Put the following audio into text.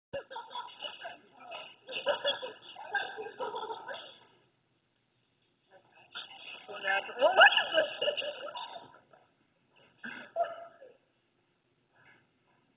(no speech)